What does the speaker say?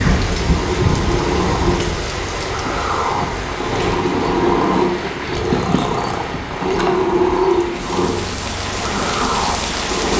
(no speech)